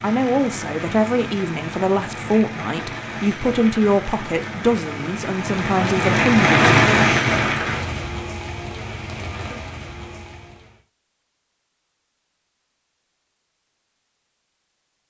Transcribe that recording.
I know also that every evening for the last fortnight you've put into your pocket dozens and sometimes even hundreds.